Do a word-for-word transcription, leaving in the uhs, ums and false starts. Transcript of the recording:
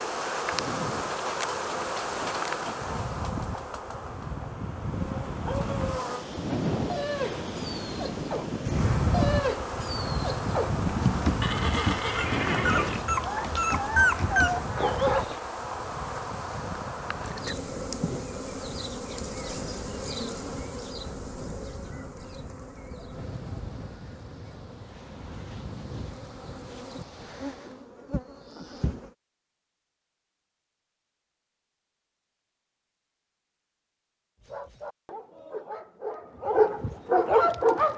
(no speech)